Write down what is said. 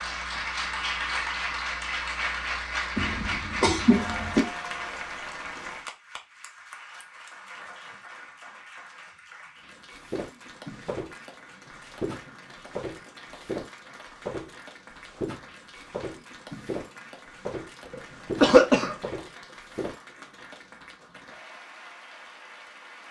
(no speech)